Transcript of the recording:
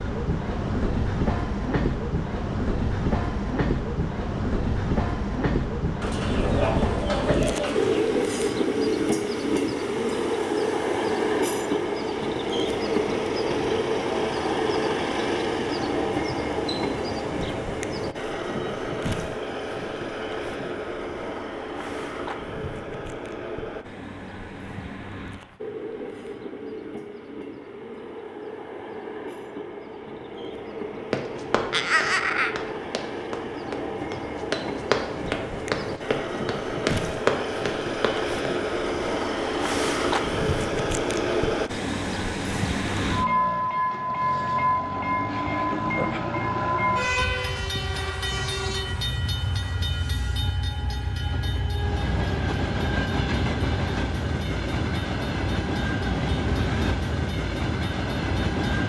(no speech)